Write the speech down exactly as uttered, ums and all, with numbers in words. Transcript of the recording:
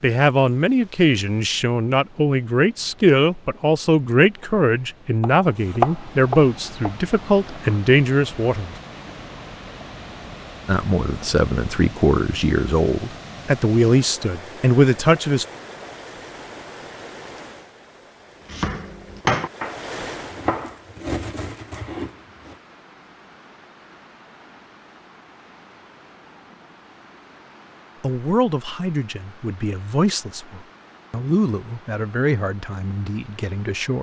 They have on many occasions shown not only great skill, but also great courage in navigating their boats through difficult and dangerous waters. Not more than seven and three quarters years old. At the wheel he stood, and with a touch of his a world of hydrogen would be a voiceless world. Lulu had a very hard time indeed getting to shore.